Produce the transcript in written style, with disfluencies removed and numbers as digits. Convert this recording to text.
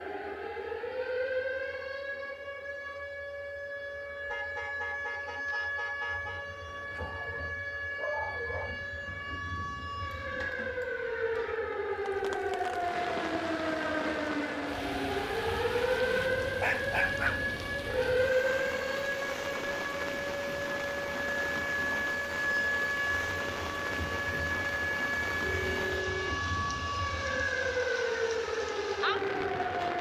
(no speech)